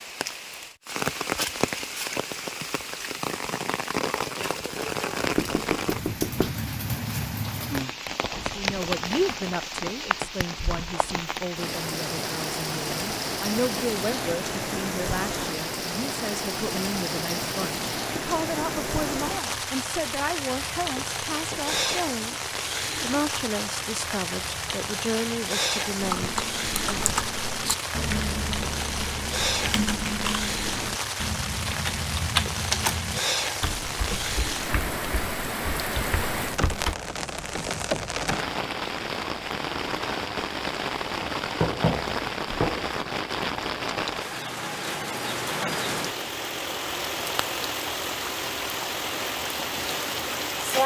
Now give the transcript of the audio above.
We know what you've been up to, exclaimed one who seemed older than the other girls in the room. I know Gil Wentworth, who came here last year, and he says he'll put me in with a nice bunch. He called it out before them all, and said that I wore pants cast off stone. The Marchioness discovered that the journey was to be made.